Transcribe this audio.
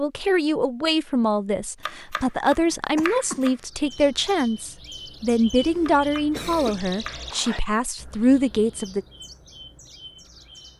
will carry you away from all this, but the others I must leave to take their chance." Then bidding Dotterine follow her, she passed through the gates of the